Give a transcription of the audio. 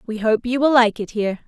We hope you will like it here.